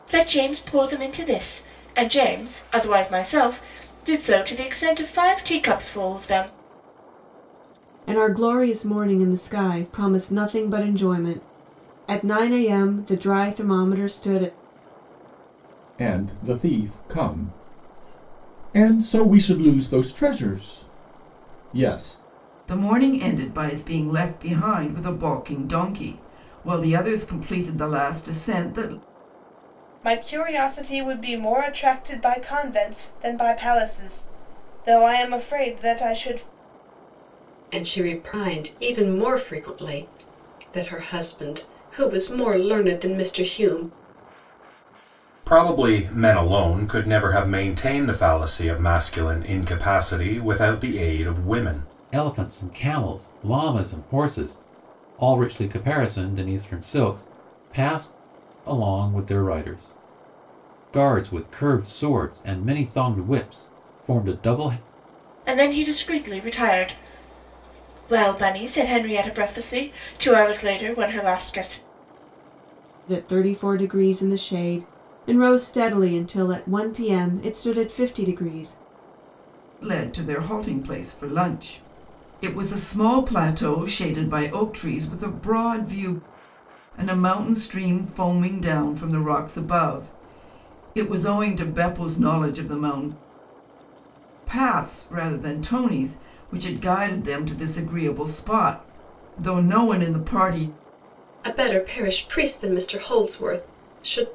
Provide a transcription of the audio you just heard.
Let James pour them into this, and James, otherwise myself, did so to the extent of 5 teacupsful of them. And our glorious morning in the sky promised nothing but enjoyment. At 9 a.m. the dry thermometer stood at... And the thief come. And so we should lose those treasures. Yes. The morning ended by his being left behind with a balking donkey, while the others completed the last ascent that... My curiosity would be more attracted by convents than by palaces, though I am afraid that I should... And she repined even more frequently that her husband, who was more learned than Mr. Hume... Probably men alone could never have maintained the fallacy of masculine incapacity without the aid of women. Elephants and camels, llamas and horses, all richly caparisoned in eastern silks, passed along with their riders. Guards with curved swords and many-thonged whips formed a double... And then he discreetly retired. Well, Bunny, said Henrietta breathlessly, 2 hours later, when her last guest... At 34 degrees in the shade, and rose steadily until at 1 p.m. it stood at 50 degrees. Led to their halting place for lunch. It was a small plateau shaded by oak trees with a broad view, and a mountain stream foaming down from the rocks above. It was owing to Beppo's knowledge of the mountain paths rather than Tony's which had guided them to this agreeable spot, though no one in the party, a better parish priest than Mr. Holdsworth, should